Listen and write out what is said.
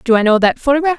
Do I know that photograph?